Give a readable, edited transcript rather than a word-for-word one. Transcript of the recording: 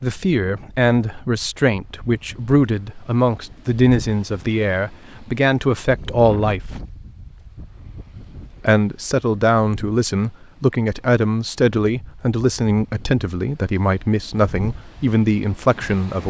The fear and restraint which brooded amongst the denizens of the air began to affect all life, and settled down to listen, looking at Adam steadily and listening attentively that he might miss nothing, even the inflection of a